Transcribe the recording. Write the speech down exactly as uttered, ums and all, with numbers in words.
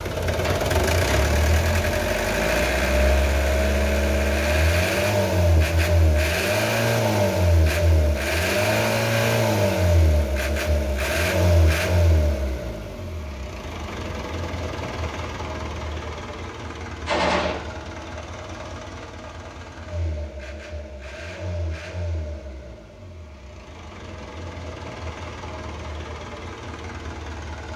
(no speech)